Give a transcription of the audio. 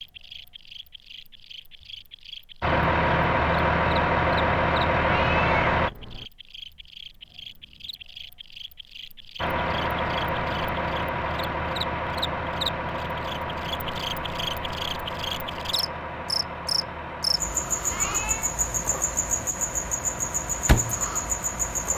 (no speech)